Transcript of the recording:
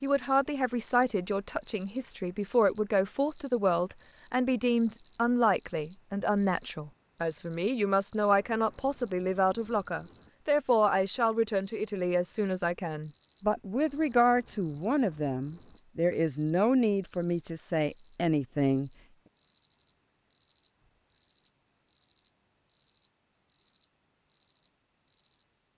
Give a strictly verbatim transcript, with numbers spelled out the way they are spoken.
you would hardly have recited your touching history before it would go forth to the world and be deemed unlikely and unnatural. As for me, you must know I cannot possibly live out of Lucca. Therefore, I shall return to Italy as soon as I can. But with regard to one of them, there is no need for me to say anything.